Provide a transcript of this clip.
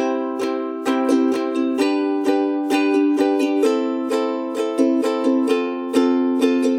(no speech)